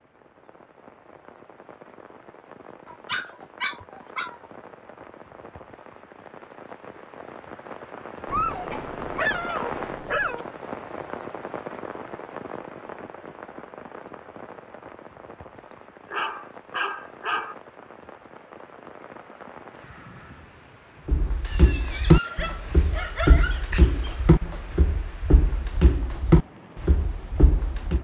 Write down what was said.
(no speech)